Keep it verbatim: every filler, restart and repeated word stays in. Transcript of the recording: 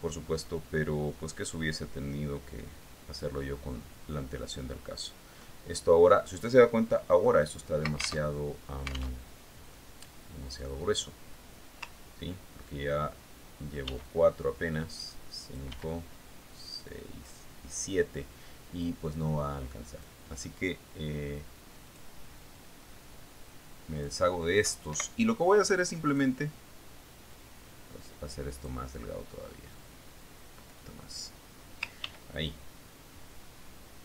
por supuesto, pero pues que se hubiese tenido que hacerlo yo con la antelación del caso. Esto ahora, si usted se da cuenta, ahora esto está demasiado um, demasiado grueso, ¿sí? Porque ya llevo cuatro apenas, cinco, seis y siete, y pues no va a alcanzar. Así que eh, me deshago de estos, y lo que voy a hacer es simplemente pues, hacer esto más delgado todavía. Más. Ahí.